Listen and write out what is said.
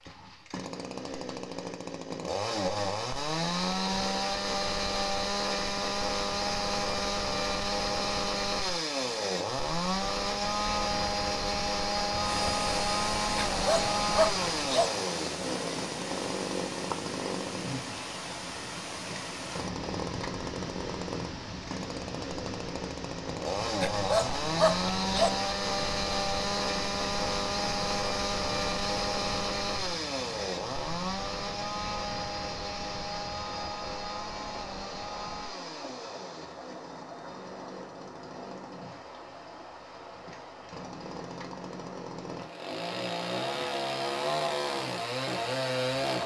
(no speech)